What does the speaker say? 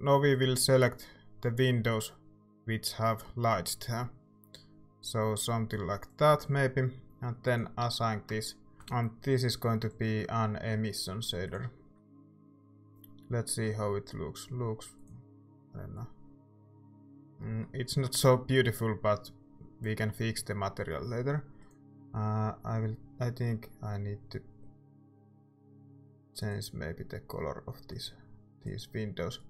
Now we will select the windows which have lights there. So something like that maybe, and then assign this, and this is going to be an emission shader. Let's see how it looks. I don't know. It's not so beautiful, but we can fix the material later. I think I need to change maybe the color of these windows.